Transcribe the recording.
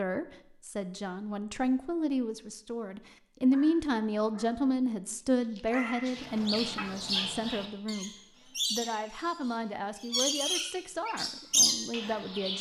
"Sir," said John, when tranquility was restored. In the meantime, the old gentleman had stood bareheaded and motionless in the center of the room. "That I've half a mind to ask you where the other 6 are. Only that would be a